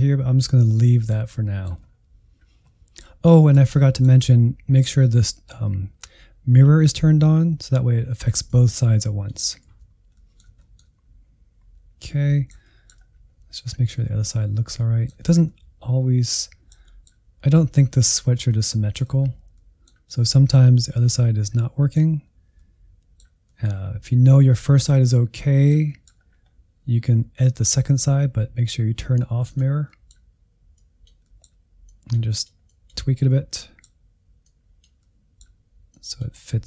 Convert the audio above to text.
here, but I'm just going to leave that for now. Oh, and I forgot to mention, make sure this mirror is turned on, so that way it affects both sides at once. Okay, let's just make sure the other side looks all right. It doesn't always, I don't think this sweatshirt is symmetrical, so sometimes the other side is not working. If you know your first side is okay, you can edit the second side, but make sure you turn off mirror and just tweak it a bit so it fits